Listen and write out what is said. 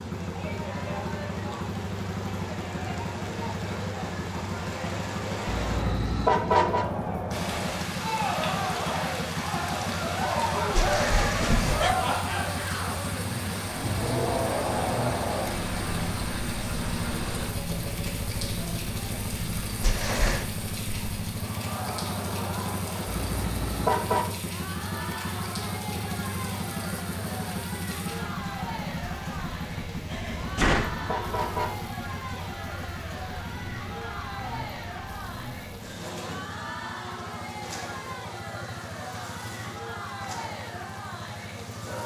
(no speech)